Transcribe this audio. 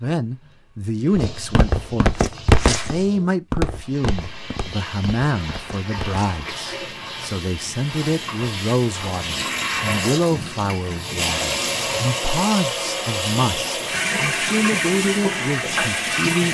Then the eunuchs went forth, that they might perfume the hammam for the brides. So they scented it with rose water, and willow flower water, and pods of musk, and fumigated it with patchouli